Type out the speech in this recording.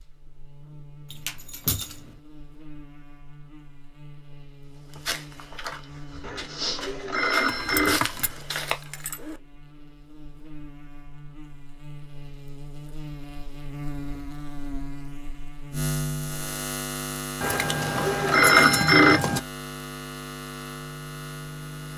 (no speech)